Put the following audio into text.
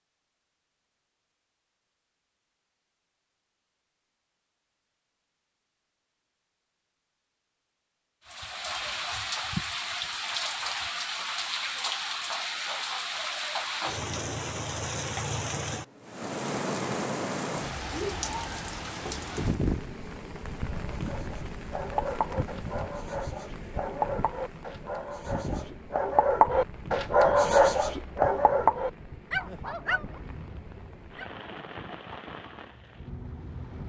(no speech)